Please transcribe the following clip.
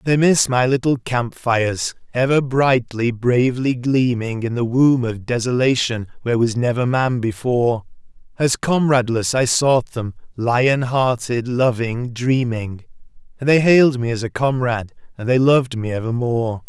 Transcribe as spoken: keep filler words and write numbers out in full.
They miss my little campfires, ever brightly, bravely gleaming in the womb of desolation where was never man before. As comradeless I sought them, lion-hearted, loving, dreaming. And they hailed me as a comrade, and they loved me evermore.